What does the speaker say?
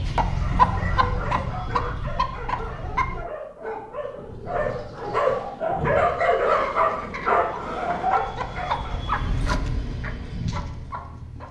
(no speech)